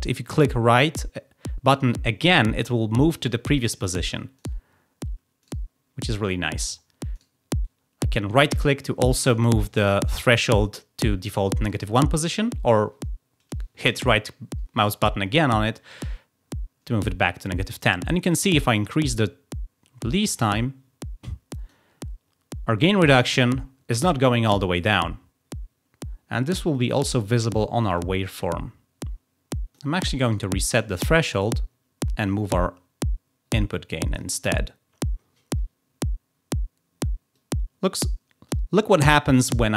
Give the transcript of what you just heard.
If you click right button again, it will move to the previous position, which is really nice. I can right click to also move the threshold to default -1 position, or hit right mouse button again on it to move it back to -10. And you can see if I increase the release time, our gain reduction is not going all the way down. And this will be also visible on our waveform. I'm actually going to reset the threshold and move our input gain instead. Look what happens when